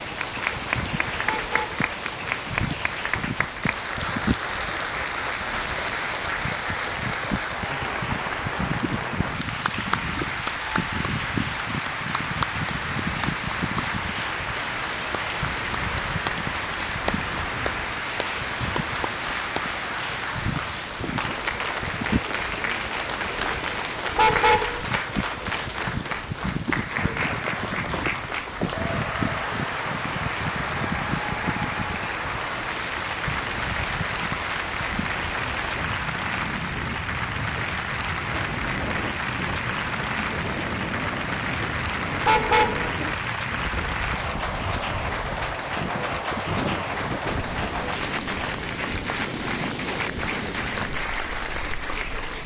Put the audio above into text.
(no speech)